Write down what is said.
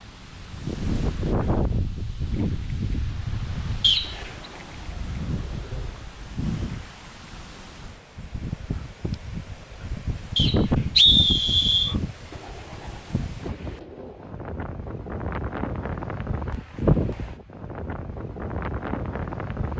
(no speech)